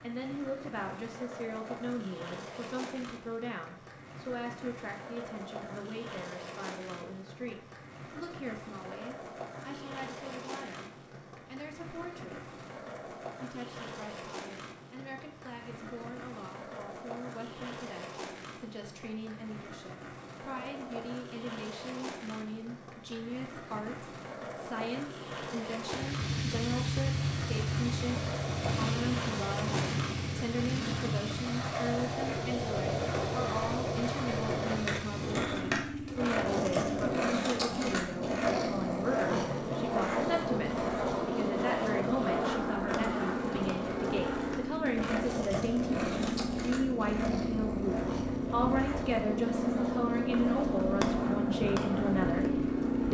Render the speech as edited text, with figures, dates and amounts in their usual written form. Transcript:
and then he looked about just as Cyril could know he was, for something to throw down, so as to attract the attention of the wayfarers far below in the street. "Look here, Smallways, I saw that sort of ladder, and there's a portrait." He touched his breast pocket. An American flag is borne aloft while 4 West Point cadets, suggest training and leadership. Pride, beauty, indignation, mourning, genius, art, science, invention, generalship, statesmanship, honor, love, tenderness, devotion, heroism, and good are all intermingled in the most marvelous way. Lena obeyed, but when she had reached the window and heard calling "Murder!" she dropped the sentiment, because at that very moment she saw her nephew coming in at the gate. The coloring consisted of dainty pinks, creamy white, and pale blue, all running together just as the coloring in an opal runs from one shade into another.